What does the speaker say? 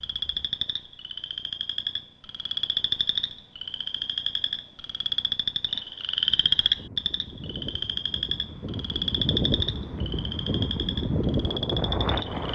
(no speech)